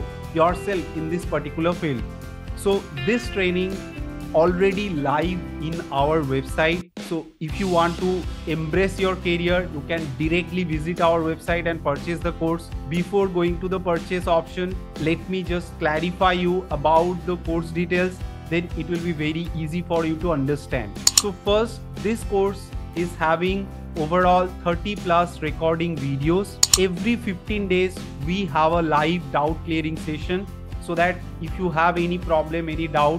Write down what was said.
yourself in this particular field. So this training already live in our website. So if you want to embrace your career, you can directly visit our website and purchase the course. Before going to the purchase option, let me just clarify you about the course details. Then it will be very easy for you to understand. So first, this course is having overall 30+ recording videos. Every 15 days, we have a live doubt clearing session, so that if you have any problem, any doubt,